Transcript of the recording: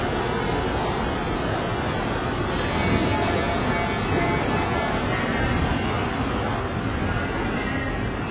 (no speech)